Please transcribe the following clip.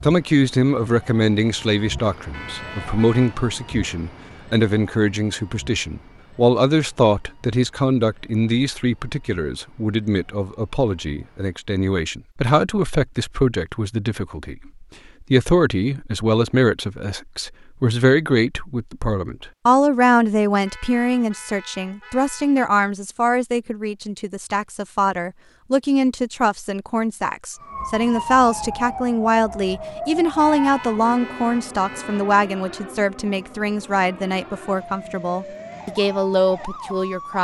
Some accused him of recommending slavish doctrines, of promoting persecution, and of encouraging superstition, while others thought that his conduct in these three particulars would admit of apology and extenuation. But how to effect this project was the difficulty. The authority, as well as merits of Essex, was very great with the Parliament. All around they went, peering and searching, thrusting their arms as far as they could reach into the stacks of fodder, looking into troughs and corn sacks, setting the fowls to cackling wildly, even hauling out the long corn stalks from the wagon which had served to make Thring's ride the night before comfortable. He gave a low, peculiar cry.